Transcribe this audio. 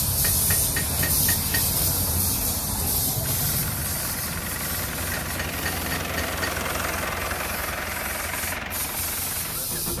(no speech)